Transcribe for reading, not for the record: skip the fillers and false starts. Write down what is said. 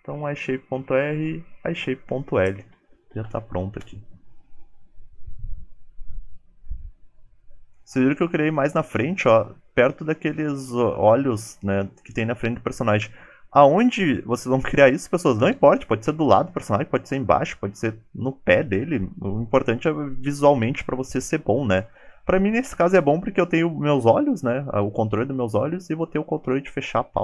Então iShape.R, iShape.L. Já está pronto aqui. Vocês viram que eu criei mais na frente, ó, perto daqueles olhos, né, que tem na frente do personagem. Aonde vocês vão criar isso, pessoas? Não importa, pode ser do lado do personagem, pode ser embaixo, pode ser no pé dele. O importante é visualmente para você ser bom, né? Pra mim, nesse caso, é bom porque eu tenho meus olhos, né? O controle dos meus olhos e vou ter o controle de fechar a pauta.